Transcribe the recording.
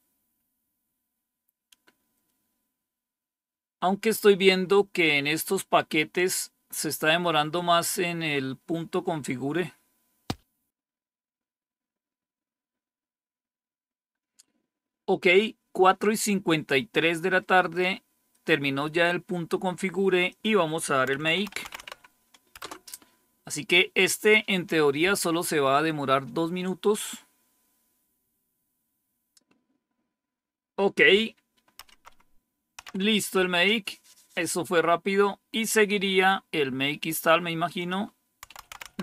Aunque estoy viendo que en estos paquetes se está demorando más en el punto configure. Ok, 4:53 de la tarde. Terminó ya el punto configure y vamos a dar el make. Así que este en teoría solo se va a demorar 2 minutos. Ok. Listo el make. Eso fue rápido. Y seguiría el make install, me imagino.